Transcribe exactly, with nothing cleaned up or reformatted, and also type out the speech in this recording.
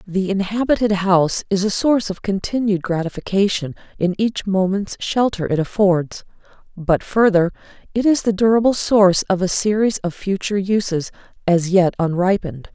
The inhabited house is a source of continued gratification in each moment's shelter it affords. But further, it is the durable source of a series of future uses as yet unripened.